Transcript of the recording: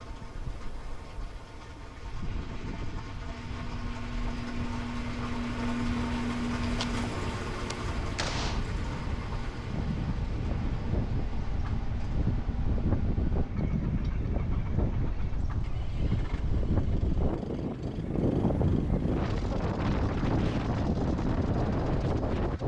(no speech)